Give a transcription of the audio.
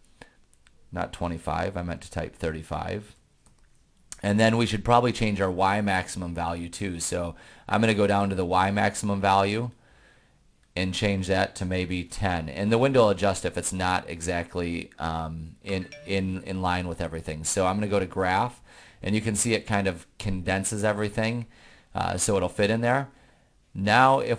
not 25. I meant to type 35. And then we should probably change our y maximum value too. So I'm going to go down to the y maximum value and change that to maybe 10. And the window will adjust if it's not exactly in line with everything. So I'm going to go to graph, and you can see it kind of condenses everything so it'll fit in there. Now if